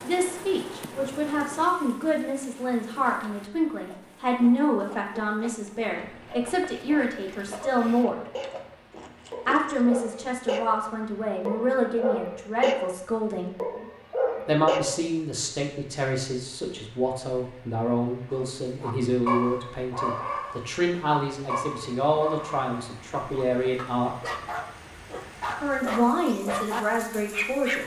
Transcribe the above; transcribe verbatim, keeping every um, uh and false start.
This speech, which would have softened good Missus Lynde's heart in a twinkling, had no effect on Missus Baird, except to irritate her still more. After Missus Chester Ross went away, Marilla gave me a dreadful scolding. There might be seen the stately terraces such as Watteau and our own Wilson in his early work painting, the trim alleys exhibiting all the triumphs of Tropierian art. Or as wine instead of raspberry cordial,